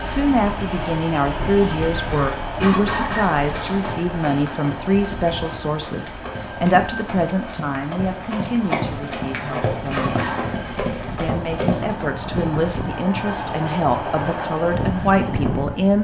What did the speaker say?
Soon after beginning our 3rd year's work, we were surprised to receive money from 3 special sources, and up to the present time we have continued to receive help from them, again making efforts to enlist the interest and help of the colored and white people in